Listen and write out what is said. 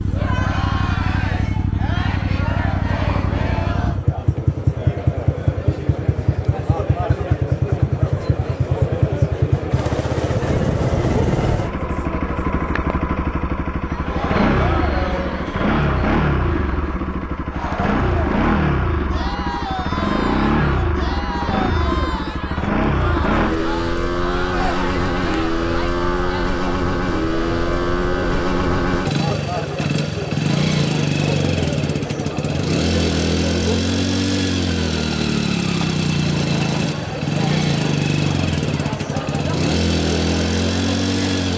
(no speech)